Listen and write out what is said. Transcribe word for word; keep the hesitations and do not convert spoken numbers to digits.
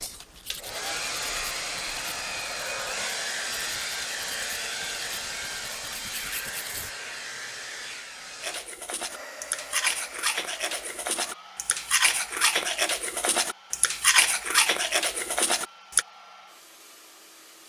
(no speech)